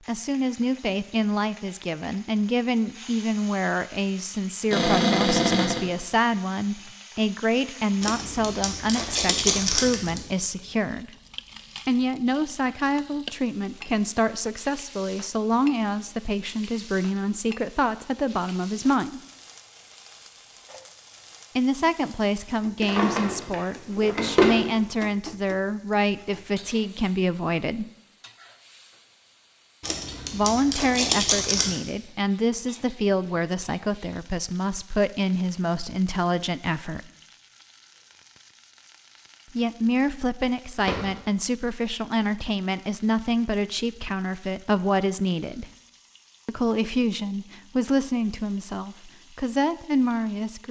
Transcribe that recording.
As soon as new faith in life is given, and given even where a sincere prognosis must be a sad one, a great and not seldom unexpected improvement is secured. And yet no psychiatrical treatment can start successfully so long as the patient is brooding on secret thoughts at the bottom of his mind. In the second place come games and sport, which may enter into their right if fatigue can be avoided. Voluntary effort is needed, and this is the field where the psychotherapist must put in his most intelligent effort. Yet mere flippant excitement and superficial entertainment is nothing but a cheap counterfeit of what is needed. Effusion was listening to himself. Cosette and Marius